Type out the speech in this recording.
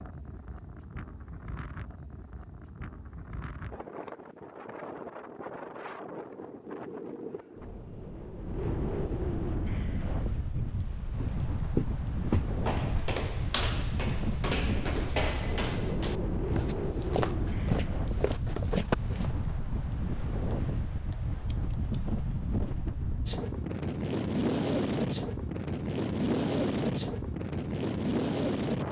(no speech)